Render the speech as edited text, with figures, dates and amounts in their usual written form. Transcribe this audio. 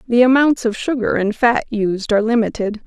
The amounts of sugar and fat used are limited.